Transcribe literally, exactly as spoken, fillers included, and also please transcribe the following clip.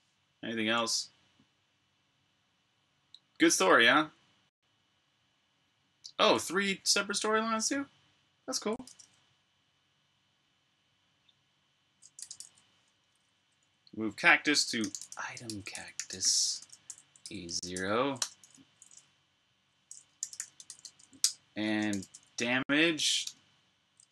Anything else? Good story, huh? Oh, three separate storylines too? That's cool. Move cactus to item cactus. A zero. And damage